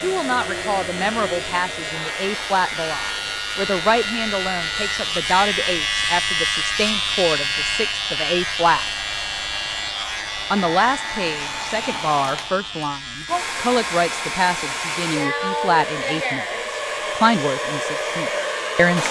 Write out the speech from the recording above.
Who will not recall the memorable passage in the A-flat Ballade, where the right hand alone takes up the dotted H after the sustained chord of the sixth of A-flat? On the last page, second bar, first line, Kullak writes the passage beginning with E-flat in 8th notes, Klindworth in 16th.